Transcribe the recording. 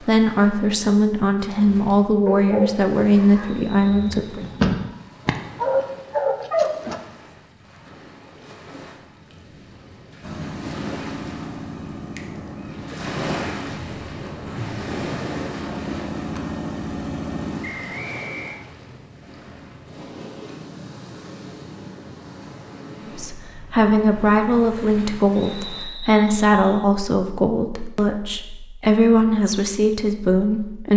Then Arthur summoned unto him all the warriors that were in the 3 islands of Britain. Having a bridle of linked gold, and a saddle also of gold, which everyone has received his boon, and